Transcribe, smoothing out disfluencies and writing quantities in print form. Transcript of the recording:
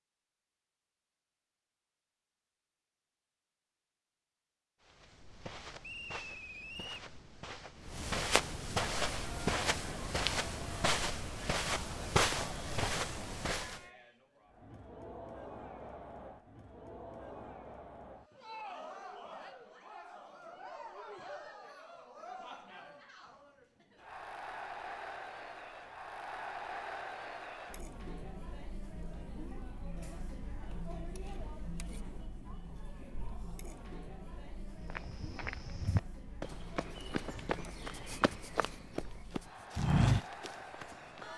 (no speech)